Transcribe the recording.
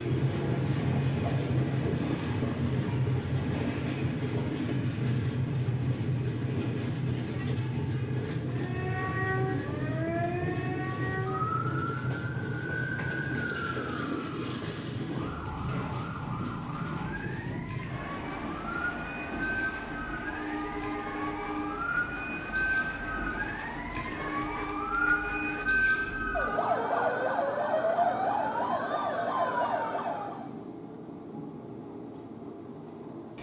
(no speech)